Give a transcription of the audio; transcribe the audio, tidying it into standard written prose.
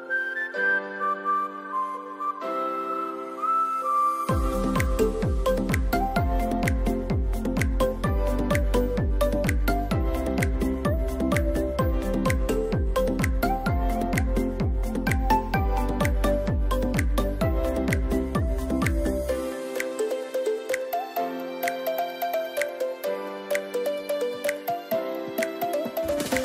(no speech)